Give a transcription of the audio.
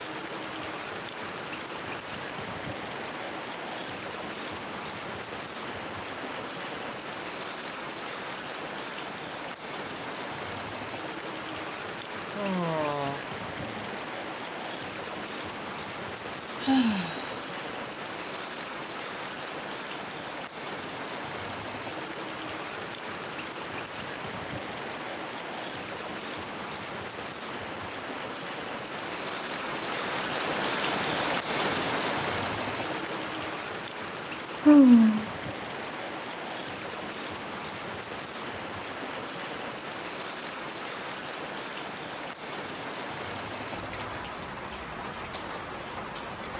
(no speech)